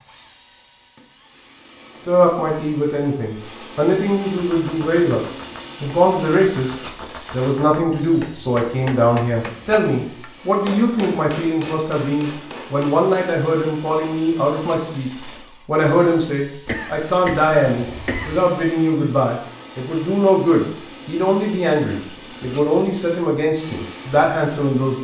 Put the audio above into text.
Stir up my tea with anything. Anything will do very well. You've gone to the races. There was nothing to do, so I came down here. Tell me, what do you think my feelings must have been when one night I heard him calling me out of my sleep? When I heard him say, I can't die, Annie, without bidding you goodbye. It would do no good. He'd only be angry. It would only set him against me, that handsome in those